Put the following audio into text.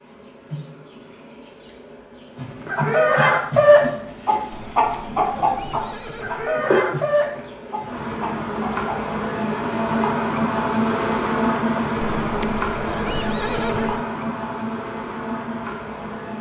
(no speech)